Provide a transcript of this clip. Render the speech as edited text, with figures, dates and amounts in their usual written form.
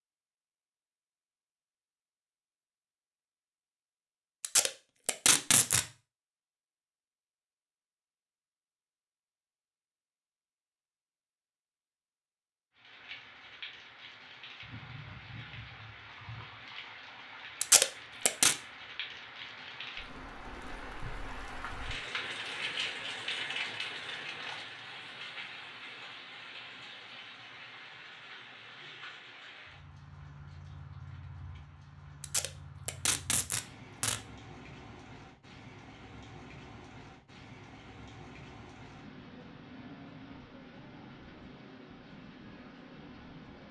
(no speech)